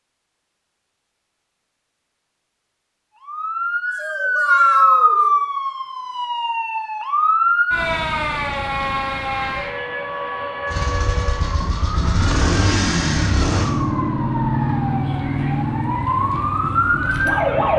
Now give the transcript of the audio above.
(no speech)